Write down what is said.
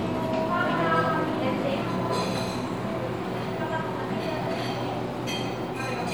(no speech)